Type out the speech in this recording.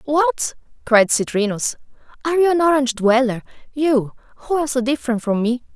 "What?" cried Citrinus. "Are you an orange dweller? You, who are so different from me?"